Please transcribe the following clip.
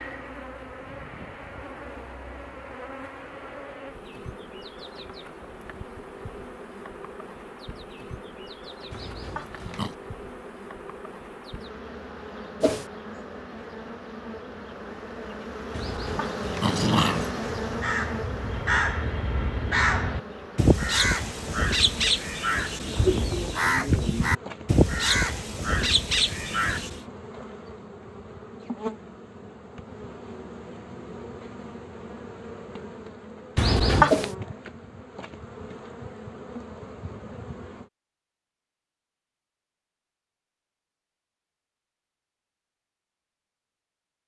(no speech)